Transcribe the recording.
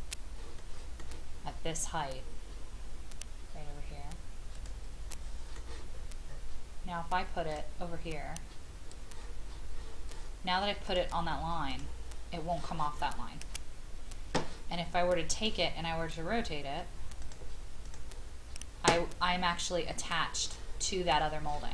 at this height, right over here. Now if I put it over here, now that I've put it on that line, it won't come off that line. And if I were to take it and I were to rotate it, I'm actually attached to that other molding.